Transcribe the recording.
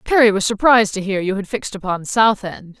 Perry was surprised to hear you had fixed upon Southend.